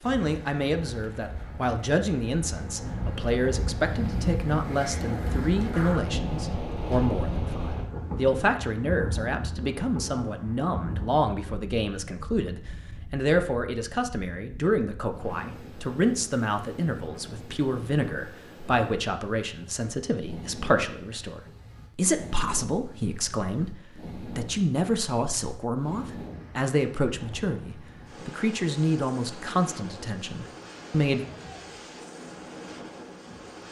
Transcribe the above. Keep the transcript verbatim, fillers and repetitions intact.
Finally, I may observe that, while judging the incense, a player is expected to take not less than three inhalations, or more than five. The olfactory nerves are apt to become somewhat numbed long before the game is concluded, and therefore it is customary, during the kokwai, to rinse the mouth at intervals with pure vinegar, by which operation sensitivity is partially restored. "Is it possible," he exclaimed, "that you never saw a silkworm moth? As they approach maturity, the creatures need almost constant attention, made